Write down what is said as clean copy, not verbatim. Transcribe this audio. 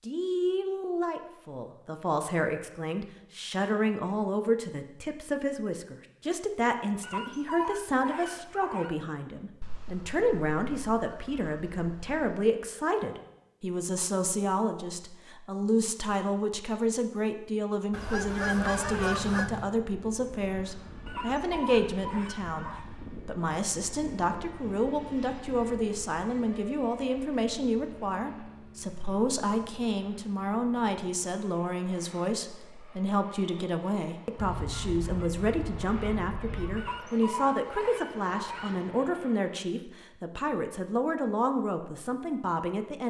"Delightful!" the false hare exclaimed, shuddering all over to the tips of his whiskers. Just at that instant he heard the sound of a struggle behind him, and turning round he saw that Peter had become terribly excited. He was a sociologist, a loose title which covers a great deal of inquisitive investigation into other people's affairs. "I have an engagement in town, but my assistant, Dr. Carew, will conduct you over the asylum and give you all the information you require." "Suppose I came tomorrow night," he said, lowering his voice, "and helped you to get away." He took off his shoes and was ready to jump in after Peter when he saw that, quick as a flash, on an order from their chief, the pirates had lowered a long rope with something bobbing at the end.